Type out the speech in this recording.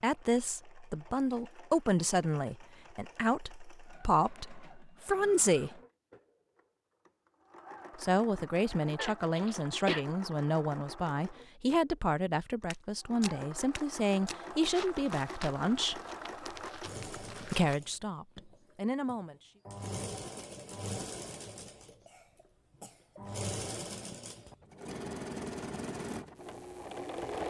At this, the bundle opened suddenly, and out popped Phronsie. So, with a great many chucklings and shruggings when no one was by, he had departed after breakfast one day, simply saying he shouldn't be back to lunch. The carriage stopped, and in a moment